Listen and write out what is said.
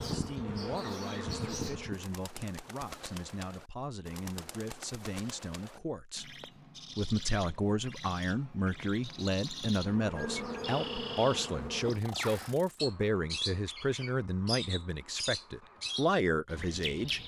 Steaming water rises through fissures in volcanic rocks and is now depositing in the drifts of veinstone of quartz, with metallic ores of iron, mercury, lead, and other metals. Alp Arslan showed himself more forbearing to his prisoner than might have been expected. Liar, of his age,